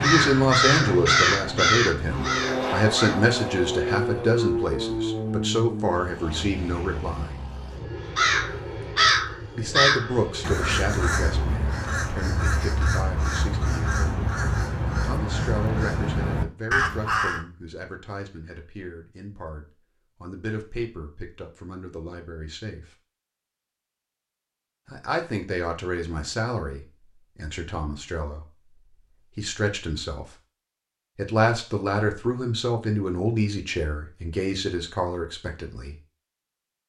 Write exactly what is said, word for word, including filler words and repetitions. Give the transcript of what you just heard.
He was in Los Angeles the last I heard of him. I have sent messages to half a dozen places, but so far have received no reply. Beside the brook stood a shadowy dressed man, apparently fifty-five or sixty years old. Thomas Strello represented the very drug firm whose advertisement had appeared, in part, on the bit of paper picked up from under the library safe. I, I think they ought to raise my salary, answered Thomas Strello. He stretched himself. At last the latter threw himself into an old easy chair and gazed at his caller expectantly.